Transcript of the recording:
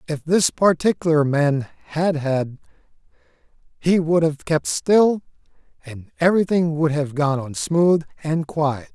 if this particular man had, he would have kept still, and everything would have gone on smooth and quiet.